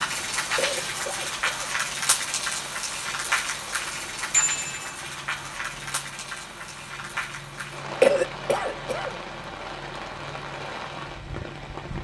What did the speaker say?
(no speech)